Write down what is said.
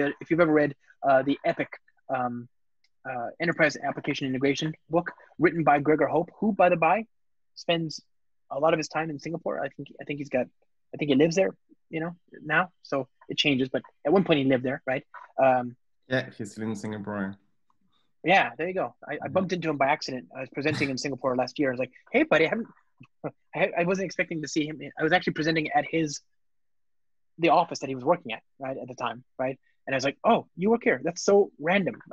if you've ever read the Epic Enterprise Application Integration book written by Gregor Hope, who, by the by, spends a lot of his time in Singapore. I think he lives there, now. So it changes, but at one point he lived there, right? Yeah, he's living in Singapore. Yeah, there you go. I bumped into him by accident. I was presenting in Singapore last year. I was like, "Hey, buddy, I wasn't expecting to see him." I was actually presenting at the office that he was working at, right, at the time, right? And I was like, "Oh, you work here? That's so random."